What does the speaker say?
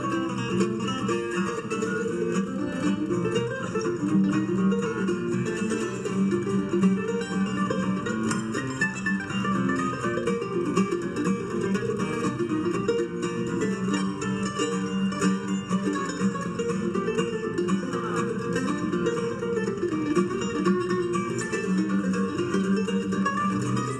(no speech)